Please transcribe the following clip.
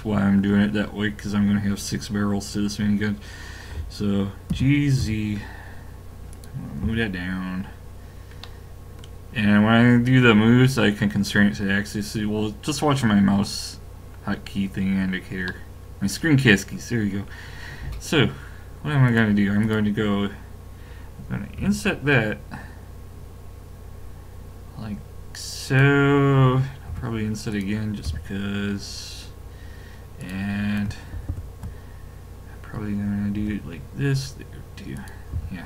Why I'm doing it that way, because I'm going to have 6 barrels to this minigun. So GZ, move that down. And when I do the moves, I can constrain it to the axis. Well, just watch my mouse hotkey thing indicator. My screencast keys, there you go. So, what am I going to do? I'm going to inset that like so. I'll probably inset again just because. And I'm probably going to do it like this. There too. Yeah.